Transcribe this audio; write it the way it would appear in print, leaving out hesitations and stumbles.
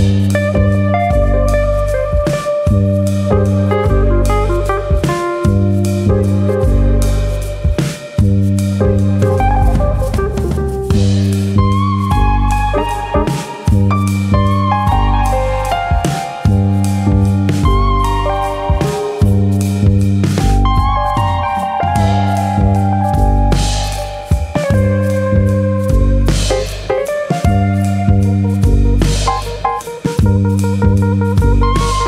(no speech)